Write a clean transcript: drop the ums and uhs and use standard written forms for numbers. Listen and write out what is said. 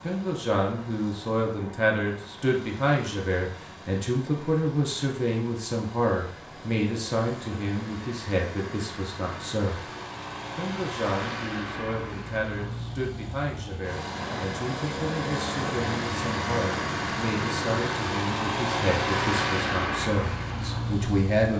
Jean Valjean, who, soiled and tattered, stood behind Javert, and whom the porter was surveying with some horror, made a sign to him with his head that this was not so. Jean Valjean, who, soiled and tattered, stood behind Javert, and whom the porter was surveying with some horror, made a sign to him with his head that this was not so. Which we had